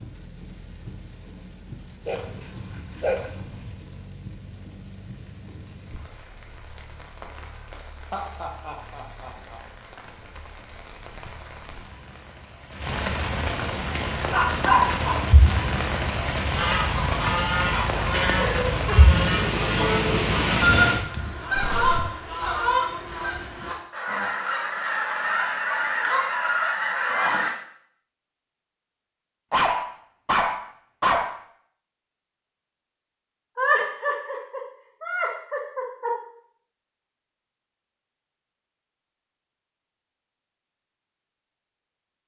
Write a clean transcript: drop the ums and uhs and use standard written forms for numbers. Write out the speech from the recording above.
(no speech)